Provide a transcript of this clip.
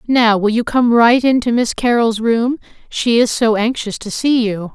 Now, will you come right into Miss Carol's room? She is so anxious to see you.